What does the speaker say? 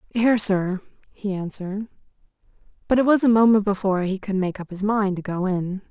"Here, sir," he answered. But it was a moment before he could make up his mind to go in.